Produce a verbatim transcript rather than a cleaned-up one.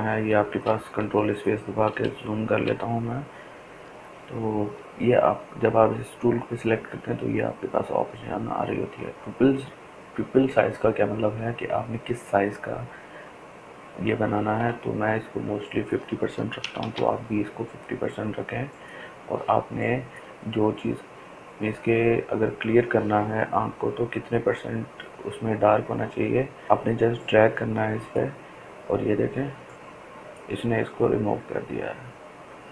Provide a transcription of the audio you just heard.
है ये आपके पास कंट्रोल स्पेस दबा के जूम कर लेता हूँ मैं। तो ये आप जब आप इस टूल को सिलेक्ट करते हैं तो ये आपके पास ऑप्शन आ रही होती है। पिपल पिपल साइज़ का क्या मतलब है कि आपने किस साइज़ का ये बनाना है। तो मैं इसको मोस्टली फिफ्टी परसेंट रखता हूँ, तो आप भी इसको फिफ्टी परसेंट रखें। और आपने जो चीज़ इसके अगर क्लियर करना है आँख को तो कितने परसेंट उसमें डार्क होना चाहिए, आपने जस्ट ड्रैग करना है इस पर और ये देखें इसने इसको रिमूव कर दिया है।